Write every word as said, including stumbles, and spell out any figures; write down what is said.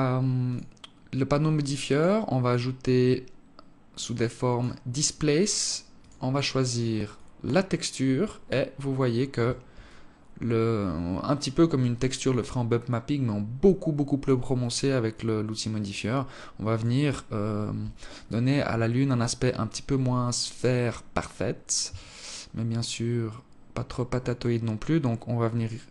Euh, le panneau modifieur, on va ajouter sous des formes displace, on va choisir la texture et vous voyez que le, un petit peu comme une texture le ferait en bump mapping, mais en beaucoup beaucoup plus prononcé avec l'outil modifieur. On va venir euh, donner à la lune un aspect un petit peu moins sphère parfaite, mais bien sûr pas trop patatoïde non plus. Donc on va venir